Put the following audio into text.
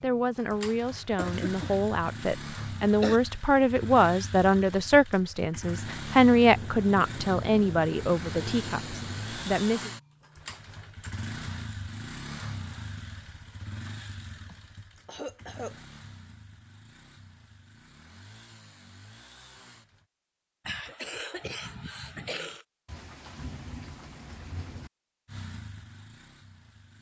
there wasn't a real stone in the whole outfit, and the worst part of it was that under the circumstances Henriette could not tell anybody over the teacups that Mrs.